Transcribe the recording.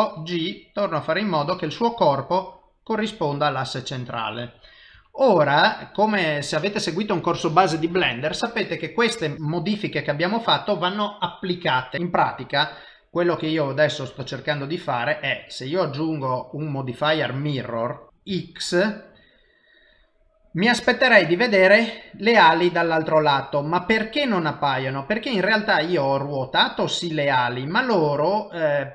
G torno a fare in modo che il suo corpo corrisponda all'asse centrale. Ora, come se avete seguito un corso base di Blender, sapete che queste modifiche che abbiamo fatto vanno applicate. In pratica, quello che io adesso sto cercando di fare è, se io aggiungo un modifier mirror X, mi aspetterei di vedere le ali dall'altro lato, ma perché non appaiono? Perché in realtà io ho ruotato sì le ali, ma loro